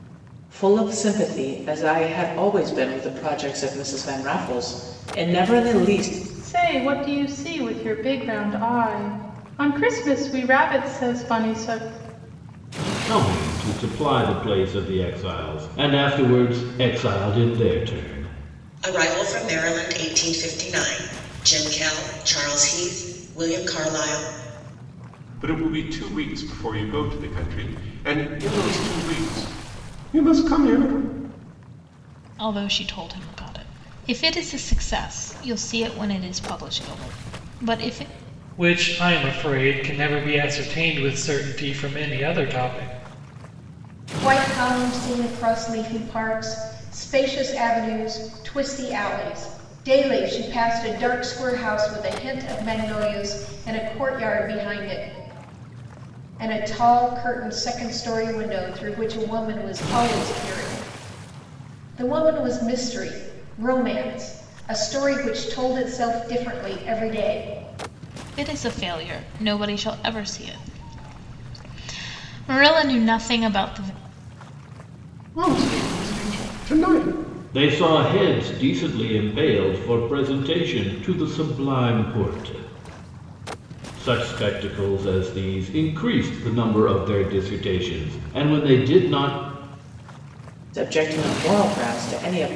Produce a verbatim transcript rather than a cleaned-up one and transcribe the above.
Full of sympathy, as I had always been with the projects of Missus Van Raffles, and never in the least... Say, what do you see with your big round eye? On Christmas we rabbits, says Bunny, so... Coming to supply the place of the exiles, and afterwards exiled in their turn. Arrival from Maryland, eighteen fifty-nine. Jim Kell, Charles Heath, William Carlisle. But it will be two weeks before you go to the country, and in those two weeks, you must come here. Although she told him about it. If it is a success, you'll see it when it is published, Gilbert. But if it... Which, I am afraid, can never be ascertained with certainty from any other topic. White columns seen across leafy parks, spacious avenues, twisty alleys. Daily she passed a dark square house with a hint of magnolias and a courtyard behind it, and a tall, curtained second-story window through which a woman was always peering. The woman was mystery, romance, a story which told itself differently every day. It is a failure. Nobody shall ever see it. Marilla knew nothing about the... Oh, tonight. They saw heads decently impaled for presentation to the Sublime Porte. Such spectacles as these increased the number of their dissertations, and when they did not... Subjecting on moral grounds to any